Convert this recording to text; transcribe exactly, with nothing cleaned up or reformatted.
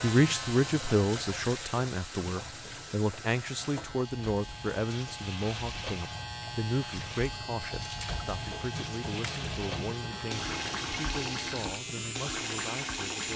He reached the ridge of hills a short time afterward, and looked anxiously toward the north for evidence of the Mohawk camp. They moved with great caution, stopping frequently to listen for a warning of danger. If they saw, then they must have arrived here.